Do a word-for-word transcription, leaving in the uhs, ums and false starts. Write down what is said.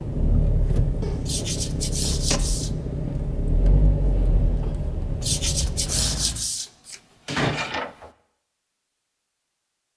(no speech)